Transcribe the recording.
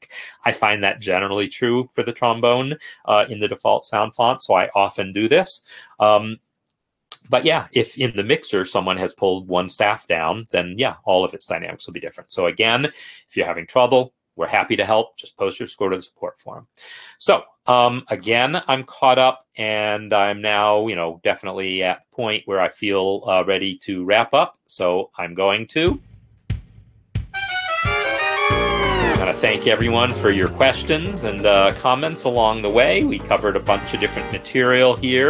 I find that generally true for the trombone in the default sound font, so I often do this. But yeah, if in the mixer someone has pulled one staff down, then yeah, all of its dynamics will be different. So again, if you're having trouble, we're happy to help. Just post your score to the support forum. So again, I'm caught up, and I'm now, definitely at the point where I feel ready to wrap up. So I'm going to thank everyone for your questions and comments along the way. We covered a bunch of different material here.